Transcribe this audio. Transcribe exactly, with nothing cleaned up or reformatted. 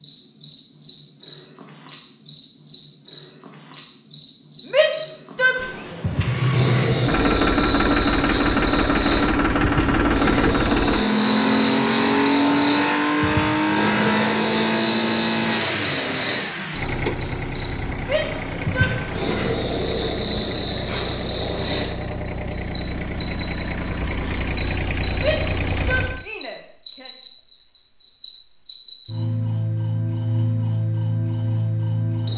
(no speech)